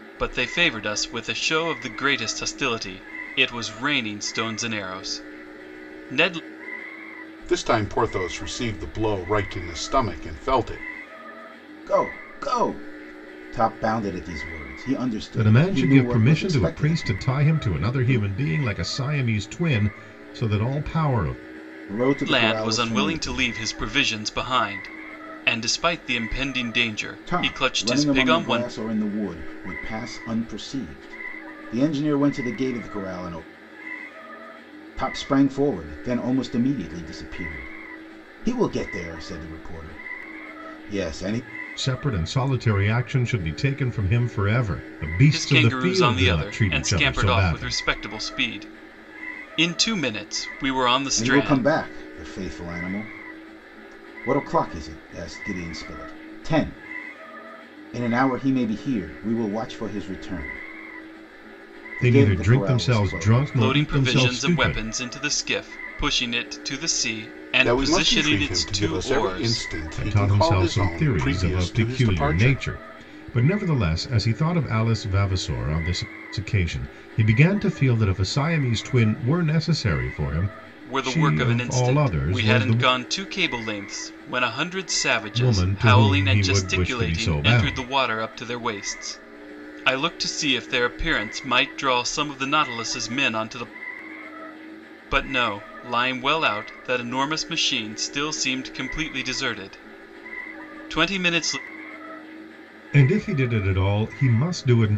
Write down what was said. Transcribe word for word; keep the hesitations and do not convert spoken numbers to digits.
but they favored us with a show of the greatest hostility. It was raining stones and arrows. Ned... This time Porthos received the blow right in the stomach and felt it. Go, go! Top bounded at these words. He understood. Did a man should give permission to a priest to tie him to another human being like a Siamese twin, so that all power of Land was unwilling to leave his provisions behind, and despite the impending danger, Tom, he clutched his pig on one or in the wood would pass unperceived. The engineer went to the gate of the corral and opened. Top sprang forward, then almost immediately disappeared. He will get there, said the reporter. Yes, and he... Separate and solitary action should be taken from him forever. The beasts of the field on the other and scampered off badly. With respectable speed. In two minutes, we were on the strand. And he'll come back, the faithful animal. What o'clock is it? Asked Gideon Spilett. Ten. In an hour he may be here. We will watch for his return. They neither the drink themselves drunk nor loading provisions and weapons into the skiff, pushing it to the sea, and that positioning its two oars. They taught himself some theories of a peculiar departure. nature. But nevertheless, as he thought of Alice Vavasor on this occasion, he began to feel that if a Siamese twin were necessary for him, were the she, work of an instant. All others, we hadn't gone two cable lengths when a hundred savages, howling and gesticulating, so entered the water up to their waists. I looked to see if their appearance might draw some of the Nautilus's men onto the... But no, lying well out, that enormous machine still seemed completely deserted. Twenty minutes later... And if he did it at all, he must do it